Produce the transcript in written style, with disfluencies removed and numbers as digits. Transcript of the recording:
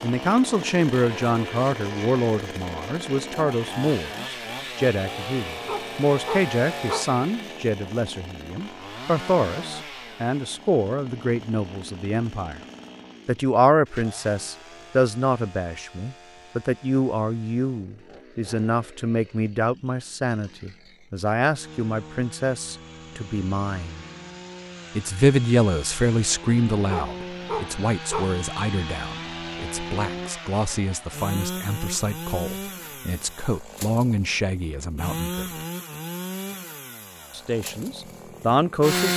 In the council chamber of John Carter, warlord of Mars, was Tardos Mors, Jeddak of Helium, Mors Kajak, his son, Jed of Lesser Helium, Carthoris, and a score of the great nobles of the empire. That you are a princess does not abash me, but that you are you is enough to make me doubt my sanity, as I ask you, my princess, to be mine. Its vivid yellows fairly screamed aloud, its whites were as eiderdown, its blacks glossy as the finest anthracite coal, and its coat long and shaggy as a mountain goat. Stations: Thon Kosis